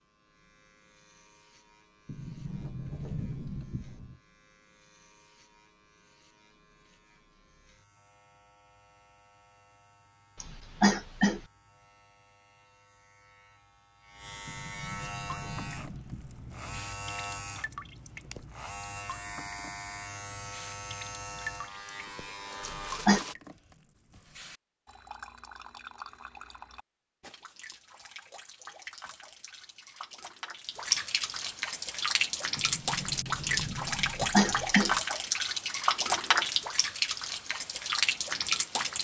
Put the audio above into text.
(no speech)